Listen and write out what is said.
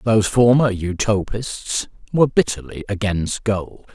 Those former utopists were bitterly against gold.